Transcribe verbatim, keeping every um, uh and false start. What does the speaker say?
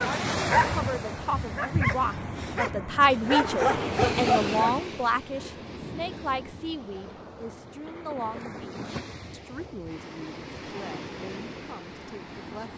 cover the top of every rock that the tide reaches, and the long, blackish, snake-like seaweed is strewn along the beach. Streamers weave its thread when you come to take this lesson.